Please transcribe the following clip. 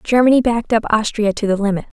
Germany backed up Austria to the limit.